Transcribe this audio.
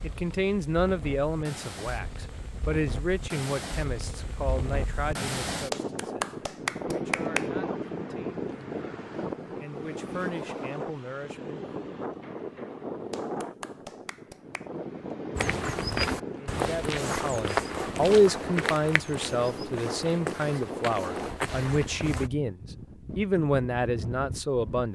It contains none of the elements of wax, but is rich in what chemists call nitrogenous substances, which are not contained in water, and which furnish ample nourishment. In gathering pollen, always confines herself to the same kind of flower on which she begins, even when that is not so abundant.